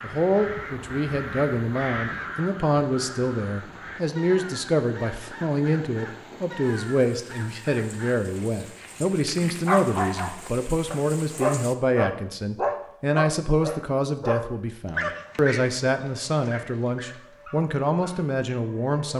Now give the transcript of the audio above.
The hole which we had dug in the mound in the pond was still there, as Mears discovered by falling into it up to his waist and getting very wet. Nobody seems to know the reason, but a post-mortem is being held by Atkinson, and I suppose the cause of death will be found. As I sat in the sun after lunch, one could almost imagine a warm summer